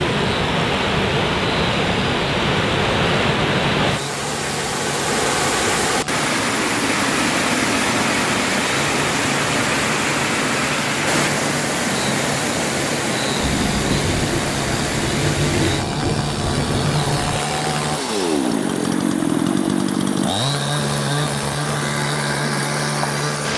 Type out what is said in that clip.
(no speech)